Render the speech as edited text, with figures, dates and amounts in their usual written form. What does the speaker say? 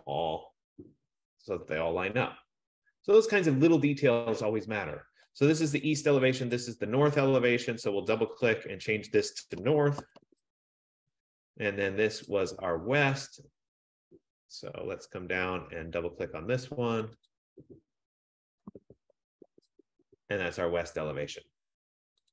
all so that they all line up. So those kinds of little details always matter. So this is the east elevation. This is the north elevation. So we'll double click and change this to north. And then this was our west. So let's come down and double click on this one. And that's our west elevation.